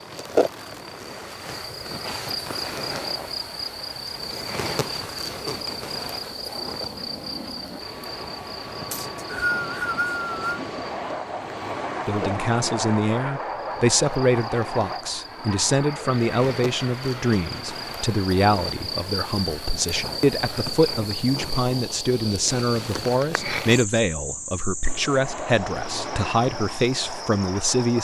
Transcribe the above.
Building castles in the air, they separated their flocks and descended from the elevation of their dreams to the reality of their humble position. At the foot of a huge pine that stood in the center of the forest, made a veil of her picturesque headdress to hide her face from the lascivious